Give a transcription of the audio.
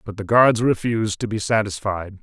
but the guards refused to be satisfied.